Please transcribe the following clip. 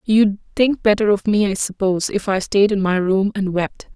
You'd think better of me, I suppose, if I stayed in my room and wept.